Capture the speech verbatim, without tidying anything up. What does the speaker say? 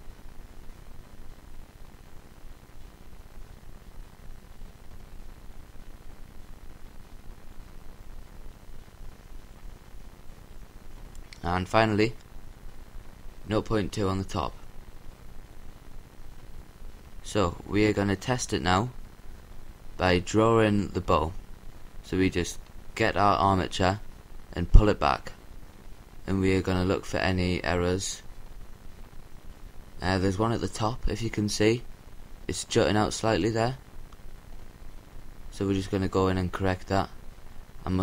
And finally, zero point two on the top. So we are going to test it now by drawing the bow. So we just get our armature and pull it back, and we are going to look for any errors. Uh, there's one at the top, if you can see, it's jutting out slightly there, so we're just going to go in and correct that.